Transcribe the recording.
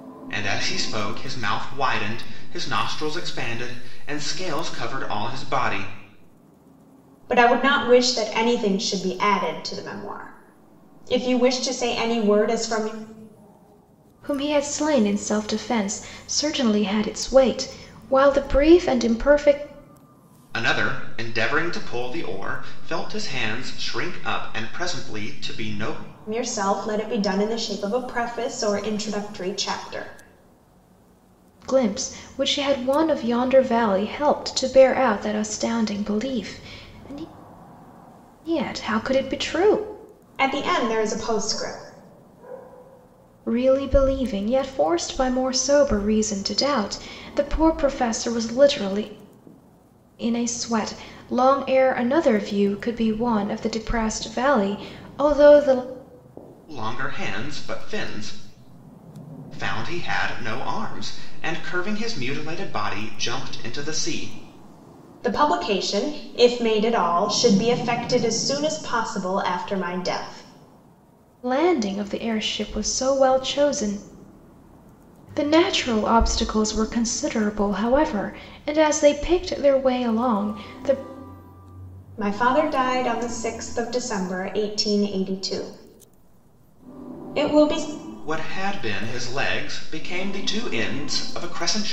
And as he spoke, his mouth widened, his nostrils expanded, and scales covered all his body. But I would not wish that anything should be added to the memoir. If you wish to say any word as from you, whom he had slain in self-defense, certainly had its weight, while the brief and imperfect... Another, endeavoring to pull the oar, felt his hands shrink up, and presently to be no... Yourself, let it be done in the shape of a preface or introductory chapter. Glimpse, which he had won of yonder valley, helped to bear out that astounding belief. And yet, how could it be true? At the end there is a postscript. Really believing, yet forced by more sober reason to doubt, the poor professor was literally in a sweat, long ere another view could be won of the depressed valley, although the longer hands but fins found he had no arms, and curving his mutilated body, jumped into the sea. The publication, if made at all, should be effected as soon as possible after my death. Landing of the airship was so well chosen. The natural obstacles were considerable, however, and as they picked their way along, My father died on the 6th of December, 1882. It will be... What had been his legs became the two ends of a crescent